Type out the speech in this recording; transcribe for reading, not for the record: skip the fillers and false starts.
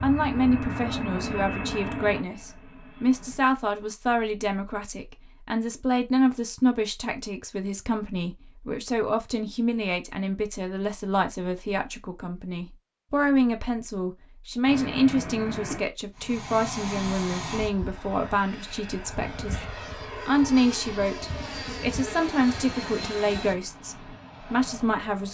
Unlike many professionals who have achieved greatness, Mr. Southard was thoroughly democratic, and displayed none of the snobbish tactics with his company which so often humiliate and embitter the lesser lights of a theatrical company. Borrowing a pencil, she made an interesting little sketch of two frightened young women fleeing before a band of sheeted spectres. Underneath she wrote, "It is sometimes difficult to lay ghosts. Matters might have